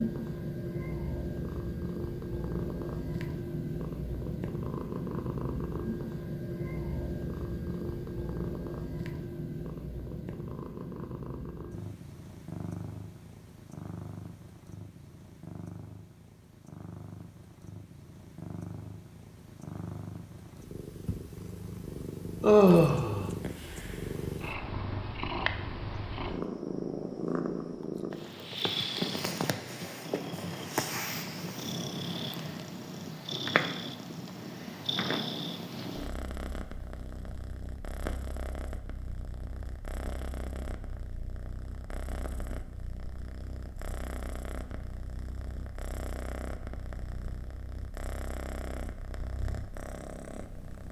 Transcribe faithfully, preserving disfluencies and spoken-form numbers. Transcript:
Oh.